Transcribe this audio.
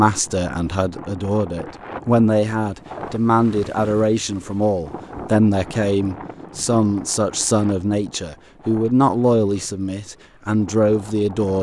master and had adored it. When they had demanded adoration from all, then there came some such son of nature who would not loyally submit, and drove the adored